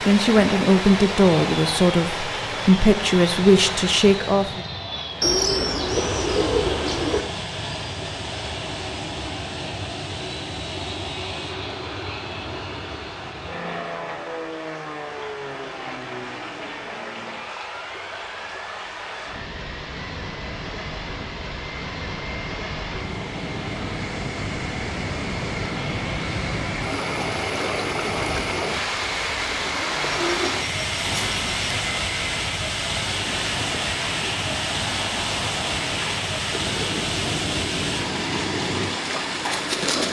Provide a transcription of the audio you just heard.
Then she went and opened the door with a sort of impetuous wish to shake off.